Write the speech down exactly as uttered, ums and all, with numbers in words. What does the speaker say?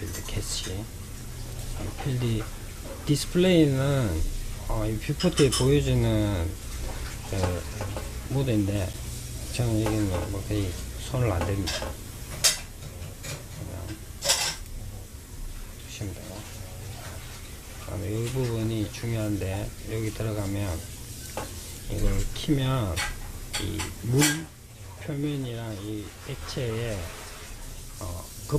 캐시. 필드 디스플레이는 어, 이 뷰포트에 보여주는 그 모드인데 저는 여기는 뭐 거의 손을 안 댑니다. 그냥 보시면 돼요. 이 부분이 중요한데 여기 들어가면 이걸 키면 이 물 표면이랑 이 액체의 어, 겉